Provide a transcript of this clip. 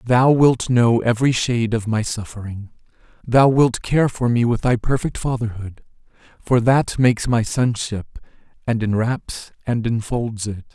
Thou wilt know every shade of my suffering. Thou wilt care for me with thy perfect fatherhood, for that makes my sonship, and enwraps and enfolds it.